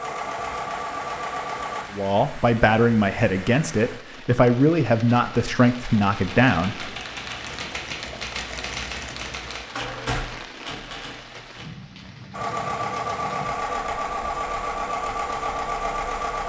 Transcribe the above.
wall by battering my head against it if I really have not the strength to knock it down.